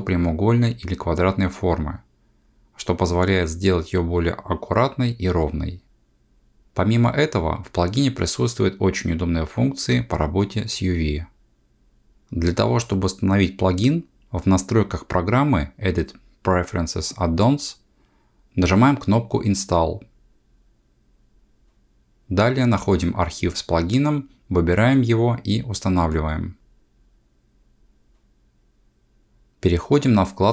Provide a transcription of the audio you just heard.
прямоугольной или квадратной формы, что позволяет сделать ее более аккуратной и ровной. Помимо этого, в плагине присутствуют очень удобные функции по работе с UV. Для того, чтобы установить плагин, в настройках программы Edit Preferences Add-ons нажимаем кнопку Install. Далее находим архив с плагином, выбираем его и устанавливаем. Переходим на вкладку